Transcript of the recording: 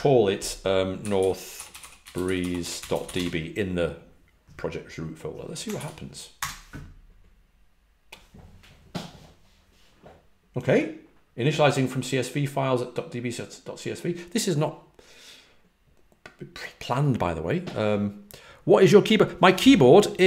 call it northbreeze.db in the project root folder. Let's see what happens. Okay, initializing from CSV files at .db.csv. This is not planned, by the way. What is your keyboard? My keyboard